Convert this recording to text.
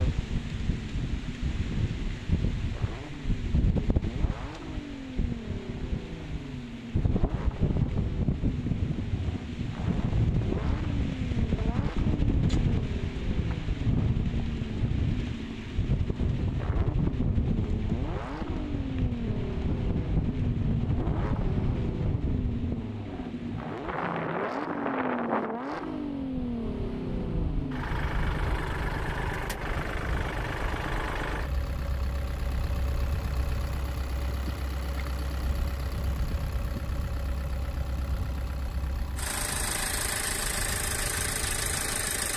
(no speech)